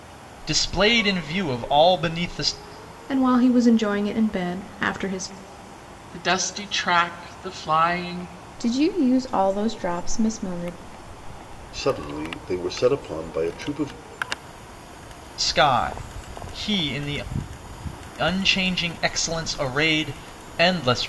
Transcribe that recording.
displayed in view of all beneath the... And while he was enjoying it in bed, after his... The dusty track, the flying... Did you use all those drops, Miss Mildred? Suddenly they were set upon by a troop of... Sky, he in the unchanging excellence arrayed, endless